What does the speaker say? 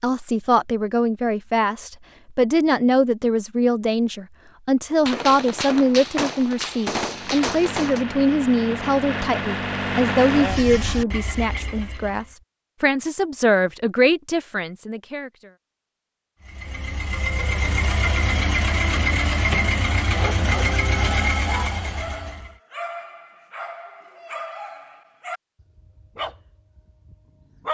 Elsie thought they were going very fast, but did not know that there was real danger, until her father suddenly lifted her from her seat, and placing her between his knees, held her tightly, as though he feared she would be snatched from his grasp. Frances observed a great difference in the character.